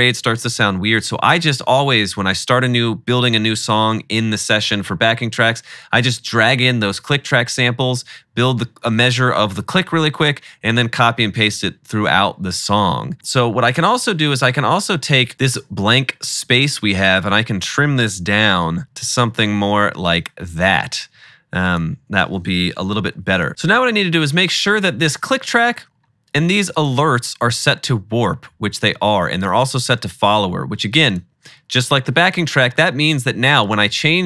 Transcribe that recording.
it starts to sound weird. So I just always, when I start building a new song in the session for backing tracks, I just drag in those click track samples, build a measure of the click really quick, and then copy and paste it throughout the song. So what I can also do is I can also take this blank space we have and I can trim this down to something more like that. That will be a little bit better. So now what I need to do is make sure that this click track and these alerts are set to warp, which they are, and they're also set to follower, which again, just like the backing track, that means that now when I change